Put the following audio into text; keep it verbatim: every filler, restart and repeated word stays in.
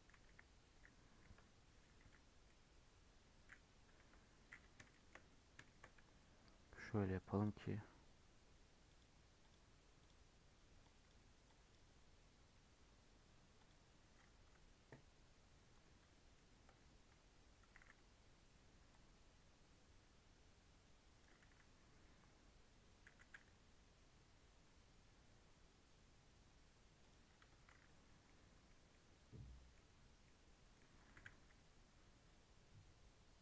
Şöyle yapalım ki